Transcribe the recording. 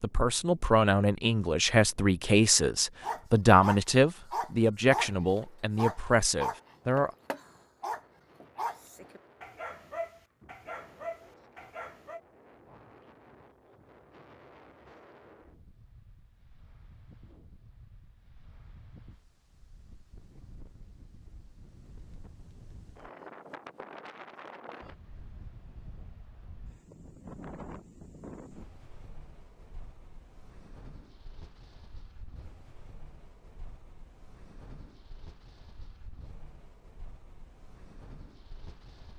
The personal pronoun in English has 3 cases: the dominative, the objectionable, and the oppressive. There are